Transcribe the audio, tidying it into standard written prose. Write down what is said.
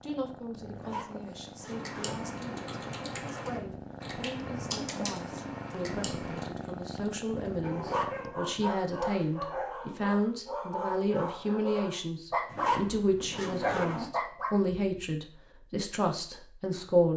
Do not go to the concierge, she said to the last student. His grave hadn't been set twice to emancipate it from the social eminence which he had attained, he found in the valley of humiliations into which he was cast only hatred, distrust, and scorn.